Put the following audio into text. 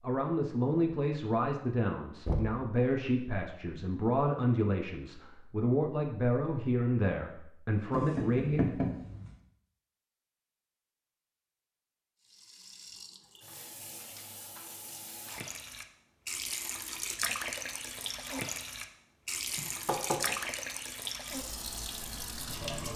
Around this lonely place rise the downs, now bare sheep pastures and broad undulations, with a wart-like barrow here and there, and from it radiate...